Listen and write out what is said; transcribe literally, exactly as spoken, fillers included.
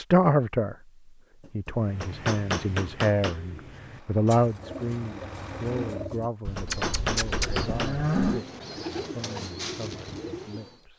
starved her!" He twined his hands in his hair, and with a loud scream rolled grovelling upon the floor, his arms gripped, foam covered his lips.